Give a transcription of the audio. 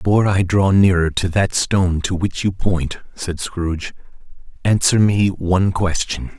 "Or I draw nearer to that stone to which you point," said Scrooge. "Answer me one question.